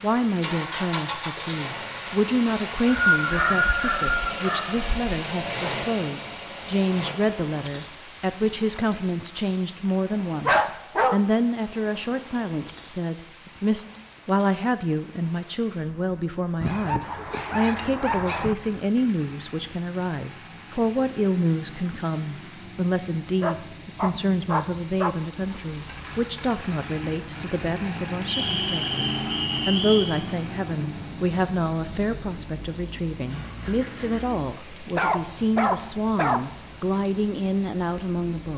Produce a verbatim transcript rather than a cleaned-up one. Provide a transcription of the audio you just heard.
Why, my dear Colonel, said he, would you not acquaint me with that secret which this letter hath disclosed? James read the letter, at which his countenance changed more than once, and then, after a short silence, said, Miss, while I have you and my children well before my eyes, I am capable of facing any news which can arrive. For what ill news can come, unless indeed it concerns my little babe in the country, which doth not relate to the badness of our circumstances, and those, I thank heaven, we have now a fair prospect of retrieving. Midst of it all were to be seen the swans gliding in and out among the boats.